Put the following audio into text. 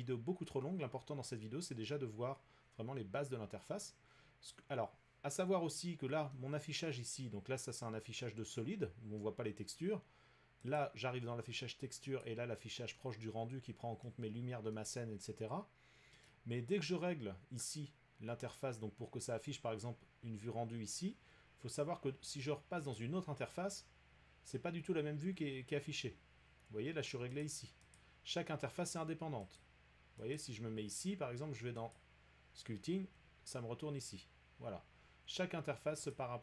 Vidéo beaucoup trop longue, l'important dans cette vidéo, c'est déjà de voir vraiment les bases de l'interface. Alors, à savoir aussi que là, mon affichage ici, donc là, ça c'est un affichage de solide, où on ne voit pas les textures. Là, j'arrive dans l'affichage texture, et là, l'affichage proche du rendu qui prend en compte mes lumières de ma scène, etc. Mais dès que je règle ici l'interface, donc pour que ça affiche par exemple une vue rendue ici, il faut savoir que si je repasse dans une autre interface, c'est pas du tout la même vue qui est affichée. Vous voyez, là, je suis réglé ici. Chaque interface est indépendante. Vous voyez, si je me mets ici, par exemple, je vais dans Sculpting, ça me retourne ici. Voilà. Chaque interface se